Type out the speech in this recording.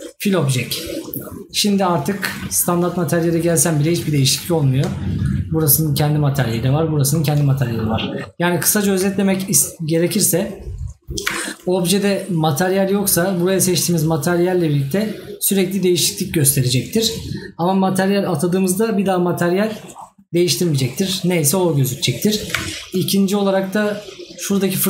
Fill object. Şimdi artık standart materyale gelsem bile hiçbir değişiklik olmuyor. Burasının kendi materyali var. Burasının kendi materyali var. Yani kısaca özetlemek gerekirse objede materyal yoksa buraya seçtiğimiz materyalle birlikte sürekli değişiklik gösterecektir. Ama materyal atadığımızda bir daha materyal değiştirmeyecektir. Neyse o gözükecektir. İkinci olarak da şuradaki